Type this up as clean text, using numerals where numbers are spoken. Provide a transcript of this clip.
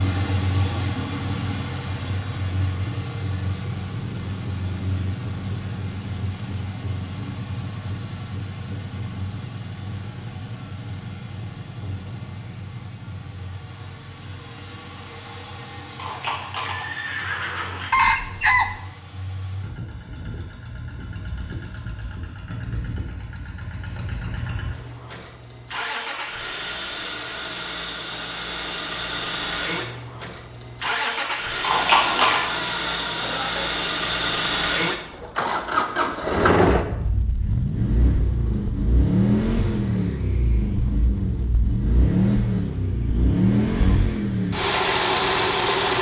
(no speech)